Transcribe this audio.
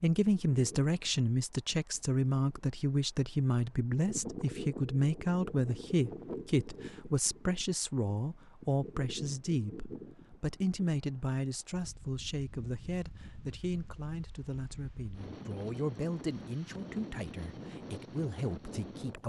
In giving him this direction, Mr. Chexter remarked that he wished that he might be blessed if he could make out whether Kit was precious raw or precious deep, but intimated by a distrustful shake of the head that he inclined to the latter opinion. Draw your belt an inch or two tighter. It will help to keep